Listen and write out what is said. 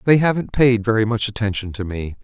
They haven't paid very much attention to me.